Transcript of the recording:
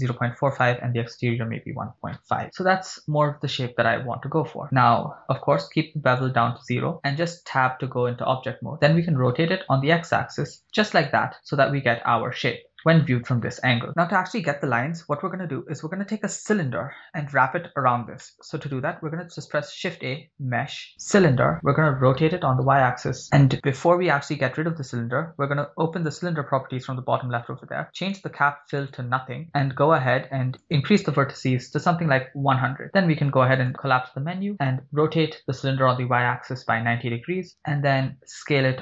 0.45 and the exterior maybe 1.5. So that's more of the shape that I want to go for. Now, of course, keep the bevel down to 0 and just tab to go into object mode. Then we can rotate it on the x-axis just like that so that we get our shape when viewed from this angle. Now to actually get the lines, what we're going to do is we're going to take a cylinder and wrap it around this. So to do that, we're going to just press Shift A, Mesh, Cylinder. We're going to rotate it on the y-axis. And before we actually get rid of the cylinder, we're going to open the cylinder properties from the bottom left over there, change the cap fill to nothing, and go ahead and increase the vertices to something like 100. Then we can go ahead and collapse the menu and rotate the cylinder on the y-axis by 90 degrees and then scale it